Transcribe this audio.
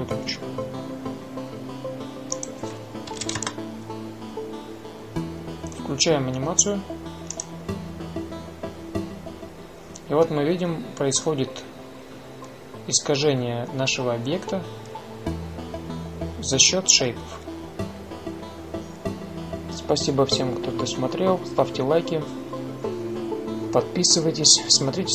Включаем анимацию. И вот мы видим, происходит искажение нашего объекта за счет шейпов. Спасибо всем, кто досмотрел. Ставьте лайки, подписывайтесь, смотрите